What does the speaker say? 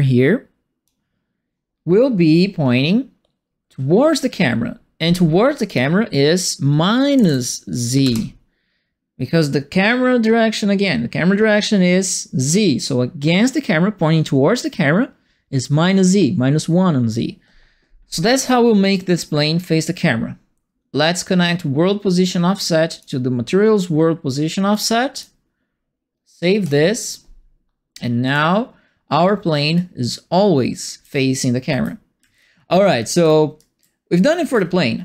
here will be pointing towards the camera. And towards the camera is minus z. Because the camera direction, again, the camera direction is z. So against the camera, pointing towards the camera, is minus z, minus 1 on z. So that's how we'll make this plane face the camera. Let's connect world position offset to the materials world position offset. Save this. And now our plane is always facing the camera. All right, so we've done it for the plane.